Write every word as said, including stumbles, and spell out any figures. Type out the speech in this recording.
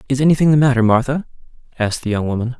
"Is anything the matter, Martha?" asked the young woman.